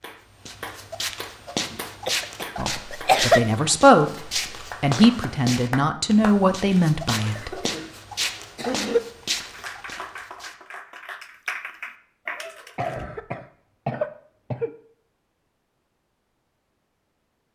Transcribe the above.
But they never spoke, and he pretended not to know what they meant by it.